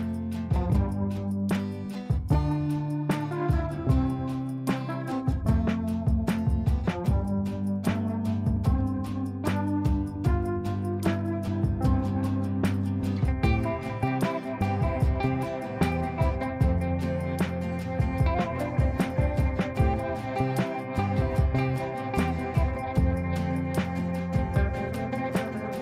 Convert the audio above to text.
(no speech)